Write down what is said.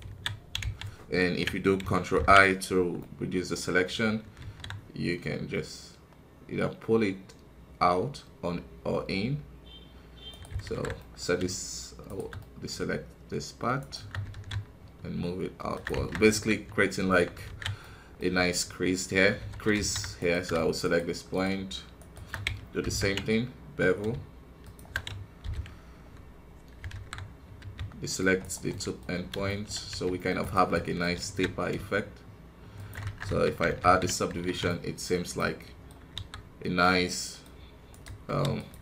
And if you do Control I to reduce the selection, you can just either pull it out on or in. So set this, deselect this part and move it outward, basically creating like a nice crease here. So I will select this point, do the same thing, bevel, deselect the two endpoints, so we kind of have like a nice taper effect. So if I add the subdivision, it seems like a nice